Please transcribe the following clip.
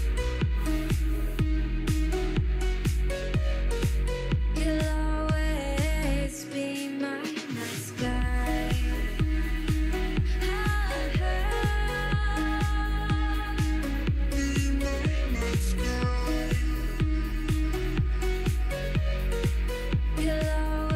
(no speech)